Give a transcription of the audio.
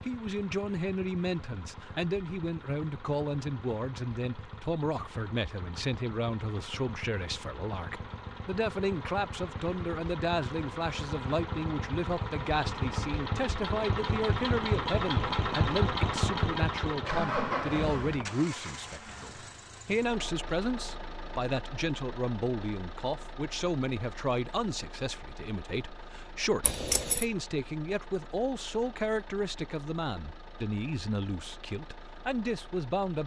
He was in John Henry Menton's, and then he went round to Collins and Ward's, and then Tom Rockford met him and sent him round to the sub-sheriffs for the lark. The deafening claps of thunder and the dazzling flashes of lightning which lit up the ghastly scene testified that the artillery of heaven had lent its supernatural pomp to the already gruesome spectacle. He announced his presence by that gentle Rumboldian cough which so many have tried unsuccessfully to imitate. Short, painstaking, yet with all so characteristic of the man. The knees in a loose kilt, and this was bound